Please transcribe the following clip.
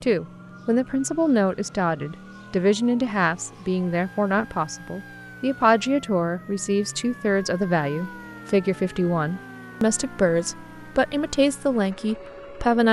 2. When the principal note is dotted, division into halves being therefore not possible, the appoggiatura receives 2/3 of the value, figure 51, domestic birds, but imitates the lanky Pavonii